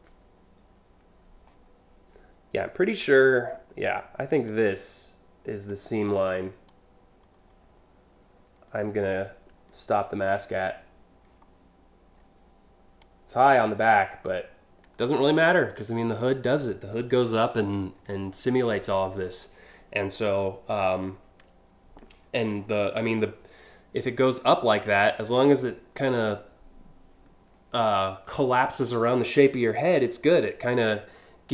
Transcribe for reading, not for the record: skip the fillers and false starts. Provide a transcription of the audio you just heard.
Yeah, I'm pretty sure, yeah, I think this is the seam line I'm gonna stop the mask at. It's high on the back, but it doesn't really matter because, I mean, the hood does it. The hood goes up and simulates all of this. And so, if it goes up like that, as long as it kind of collapses around the shape of your head, it's good. It kind of